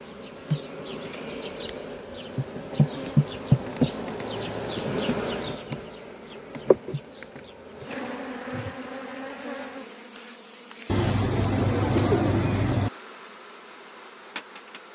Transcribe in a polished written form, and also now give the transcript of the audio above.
(no speech)